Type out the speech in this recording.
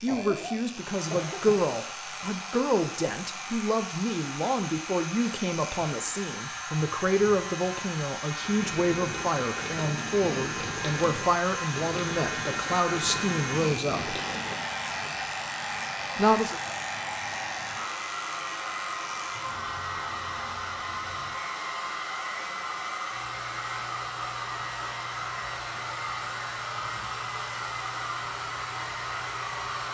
You refused because of a girl, Dent, who loved me long before you came upon the scene. From the crater of the volcano, a huge wave of fire fanned forward, and where fire and water met, a cloud of steam rose up. Now